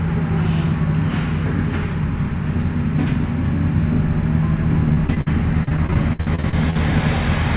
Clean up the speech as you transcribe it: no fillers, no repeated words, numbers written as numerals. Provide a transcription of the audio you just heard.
(no speech)